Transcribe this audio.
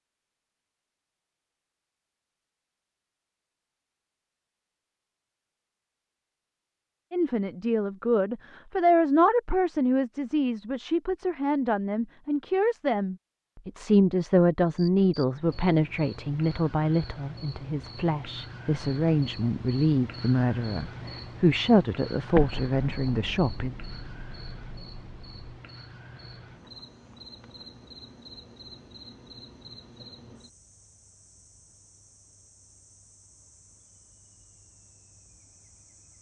Infinite deal of good, for there is not a person who is diseased but she puts her hand on them and cures them." It seemed as though a dozen needles were penetrating little by little into his flesh. This arrangement relieved the murderer, who shuddered at the thought of entering the shop.